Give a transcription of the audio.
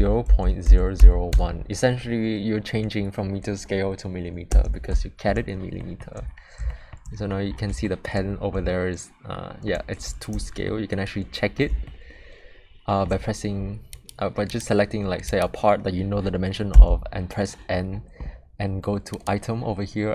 0.001. Essentially, you're changing from meter scale to millimeter because you cut it in millimeter. So now you can see the pattern over there is, yeah, it's to scale. You can actually check it by pressing, by just selecting, like, say, a part that you know the dimension of, and press N and go to item over here